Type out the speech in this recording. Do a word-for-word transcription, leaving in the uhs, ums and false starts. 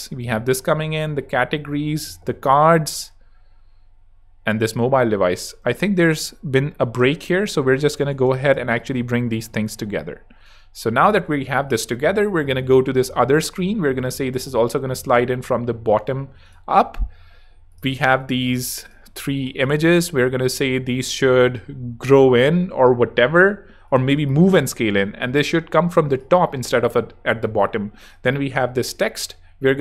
we have this coming in, the categories, the cards, and this mobile device. I think there's been a break here, so we're just gonna go ahead and actually bring these things together. So now that we have this together, we're gonna go to this other screen. We're gonna say this is also gonna slide in from the bottom up. We have these three images. We're gonna say these should grow in or whatever, or maybe move and scale in, and this should come from the top instead of at, at the bottom. Then we have this text.